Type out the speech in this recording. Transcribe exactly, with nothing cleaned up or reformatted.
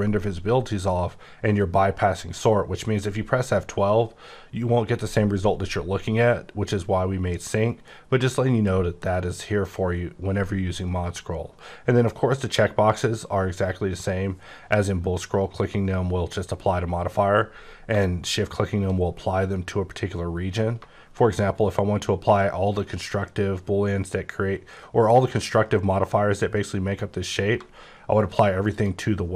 render visibility is off and you're bypassing sort, which means if you press F twelve, you won't get the same result that you're looking at, which is why we made sync. But just letting you know that that is here for you whenever you're using mod scroll. And then of course the checkboxes are exactly the same as in bull scroll. Clicking them will just apply to modifier, and shift clicking them will apply them to a particular region. For example, if I want to apply all the constructive booleans that create, or all the constructive modifiers that basically make up this shape, I would apply everything to the